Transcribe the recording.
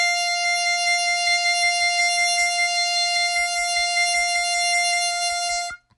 (no speech)